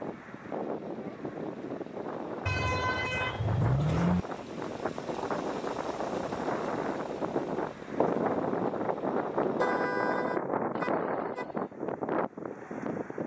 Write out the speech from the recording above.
(no speech)